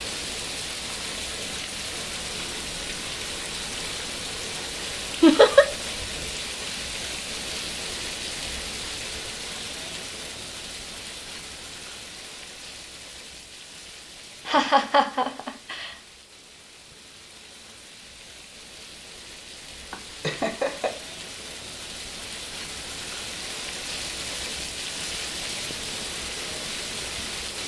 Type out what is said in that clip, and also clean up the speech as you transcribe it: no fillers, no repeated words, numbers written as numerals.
(no speech)